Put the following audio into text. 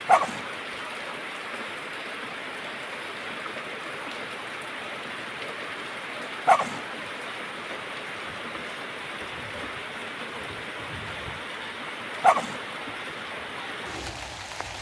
(no speech)